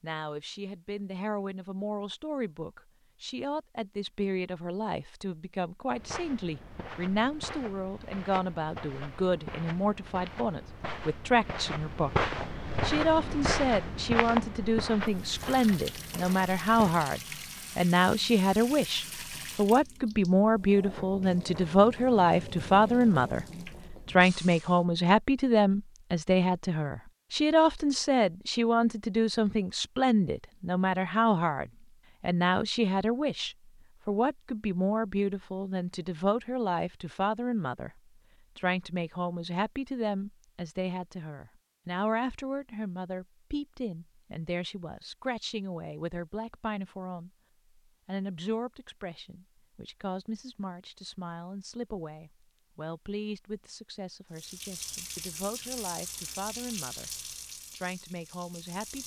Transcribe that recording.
Now, if she had been the heroine of a moral storybook, she ought at this period of her life to have become quite saintly, renounced the world and gone about doing good in a mortified bonnet, with tracts in her pocket. She had often said she wanted to do something splendid, no matter how hard, and now she had her wish. For what could be more beautiful than to devote her life to father and mother, trying to make home as happy to them as they had to her. She had often said she wanted to do something splendid, no matter how hard, and now she had her wish. For what could be more beautiful than to devote her life to father and mother, trying to make home as happy to them as they had to her. An hour afterward, her mother peeped in, and there she was, scratching away with her black pinafore on, and an absorbed expression which caused Mrs. March to smile and slip away, well pleased with the success of her suggestion to devote her life to father and mother, trying to make home as happy